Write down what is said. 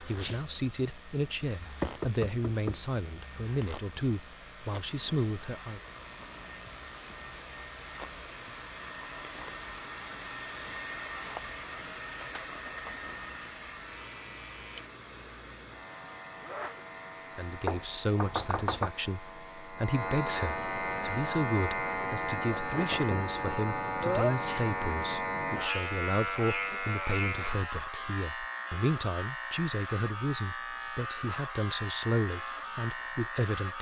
He was now seated in a chair, and there he remained silent for a minute or two, while she smoothed her eyes. And gave so much satisfaction, and he begs her to be so good as to give 3 shillings for him to Dame Staples, which shall be allowed for in the payment of her debt here. In the meantime, Cheesacre had risen, but he had done so slowly, and with evident